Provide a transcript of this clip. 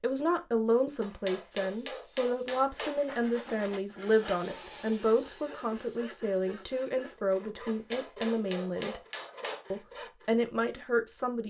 It was not a lonesome place then, for the lobstermen and their families lived on it, and boats were constantly sailing to and fro between it and the mainland, and it might hurt somebody